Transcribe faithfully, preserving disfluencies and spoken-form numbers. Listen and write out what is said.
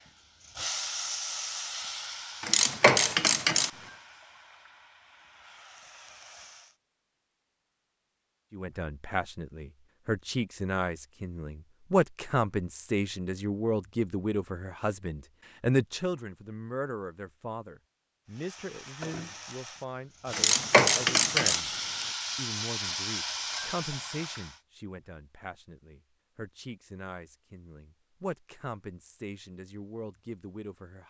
She went on passionately, her cheeks and eyes kindling. "What compensation does your world give the widow for her husband, and the children for the murderer of their father? Mister Edmund will find others as his friends, even more than grief. Compensation," she went on passionately, her cheeks and eyes kindling. "What compensation does your world give the widow for her